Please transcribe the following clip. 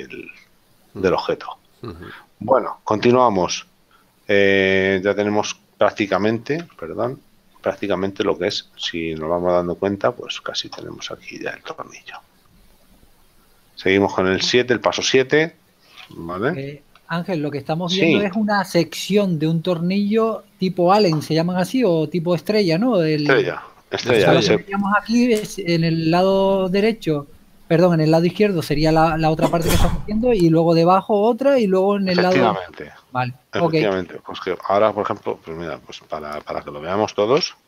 del objeto. Bueno, continuamos. Ya tenemos prácticamente lo que es, si nos vamos dando cuenta, pues casi tenemos aquí ya el tornillo. Seguimos con el 7, el paso 7, ¿vale? Ángel, lo que estamos viendo es una sección de un tornillo tipo Allen, ¿se llaman así? O tipo estrella, ¿no? Estrella. Lo que veíamos aquí es en el lado derecho, perdón, en el lado izquierdo sería la otra parte que estamos viendo, y luego debajo otra, y luego en el lado... Vale. Efectivamente. Pues que ahora, por ejemplo, pues mira, pues para que lo veamos todos,